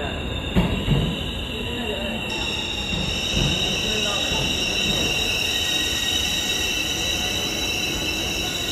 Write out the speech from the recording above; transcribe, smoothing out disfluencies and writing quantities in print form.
(no speech)